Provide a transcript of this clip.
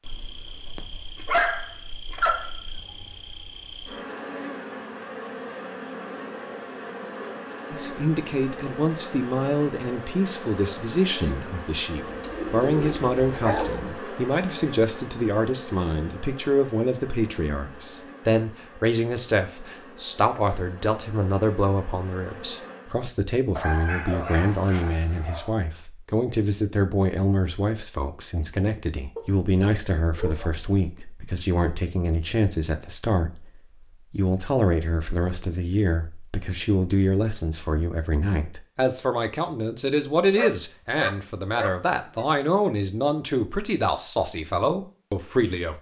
Indicate at once the mild and peaceful disposition of the sheep. Barring his modern costume, he might have suggested to the artist's mind a picture of one of the patriarchs. Then, raising his staff, stout Arthur dealt him another blow upon the ribs. Across the table from him would be a Grand Army man and his wife, going to visit their boy Elmer's wife's folks in Schenectady. You will be nice to her for the first week, because you aren't taking any chances at the start. You will tolerate her for the rest of the year, because she will do your lessons for you every night. As for my countenance, it is what it is, and for the matter of that, thine own is none too pretty, thou saucy fellow. Go freely of